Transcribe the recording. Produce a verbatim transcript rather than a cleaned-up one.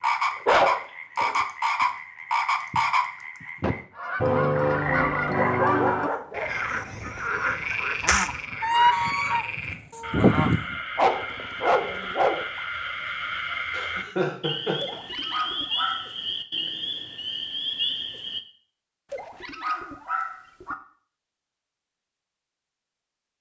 (no speech)